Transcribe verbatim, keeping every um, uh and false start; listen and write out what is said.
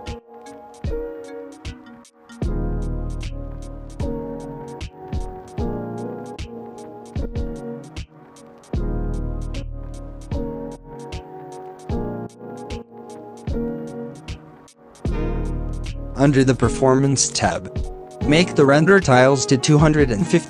Under the Performance tab, make the render tiles to two hundred fifty